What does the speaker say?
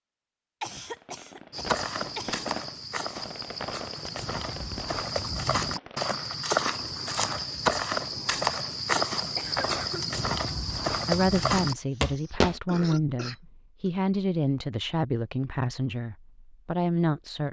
I rather fancy that as he passed one window, he handed it in to the shabby-looking passenger, but I am not certain.